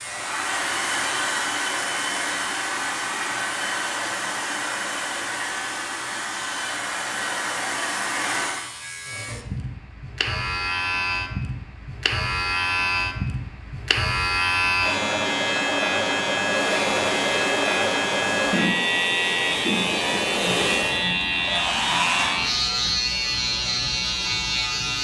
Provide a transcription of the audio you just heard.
(no speech)